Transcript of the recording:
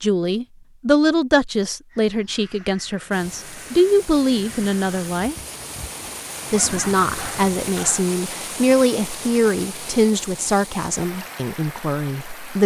Julie, the little Duchess laid her cheek against her friend's. Do you believe in another life? This was not, as it may seem, merely a theory tinged with sarcasm and inquiry.